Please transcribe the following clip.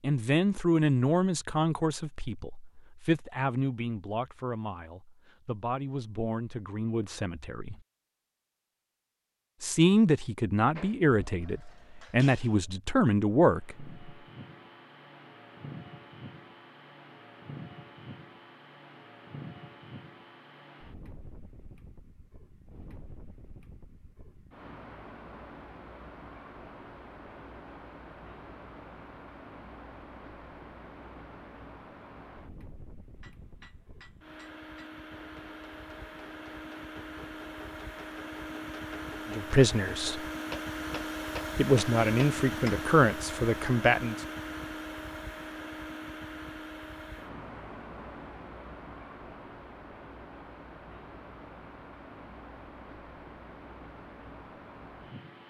and then through an enormous concourse of people, Fifth Avenue being blocked for a mile, the body was borne to Greenwood Cemetery. Seeing that he could not be irritated, and that he was determined to work, prisoners. It was not an infrequent occurrence for the combatant